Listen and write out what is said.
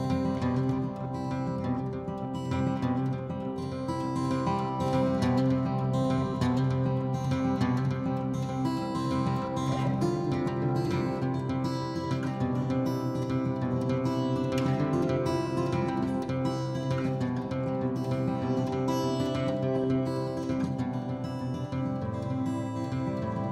(no speech)